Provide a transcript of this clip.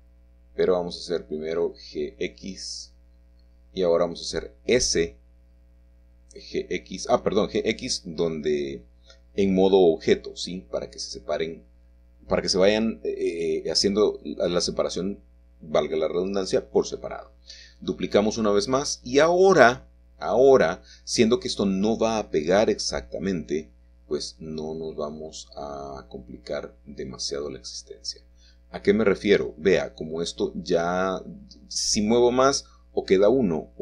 pero vamos a hacer primero gx, y ahora vamos a hacer s, gx donde en modo objeto, ¿sí? Para que se separen, para que se vayan haciendo la separación, valga la redundancia, por separado. Duplicamos una vez más, y ahora, siendo que esto no va a pegar exactamente, pues no nos vamos a complicar demasiado la existencia. ¿A qué me refiero? Vea, como esto ya, si muevo más, o queda 1